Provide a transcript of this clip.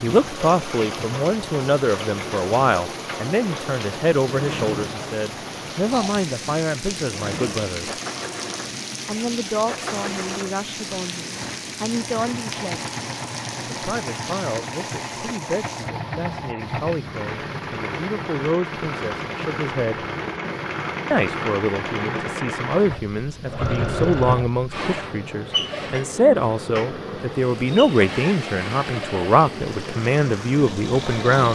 He looked thoughtfully from one to another of them for a while, and then he turned his head over his shoulders and said, "Never mind the fire and pincers, my good brothers." And when the dog saw him, he rushed upon him, and he turned and fled. The Private Charles looked at pretty Betsy and fascinating Polychrome and the beautiful Rose Princess and shook his head. Nice for a little human to see some other humans after being so long amongst pit creatures, and said also that there would be no great danger in hopping to a rock that would command a view of the open ground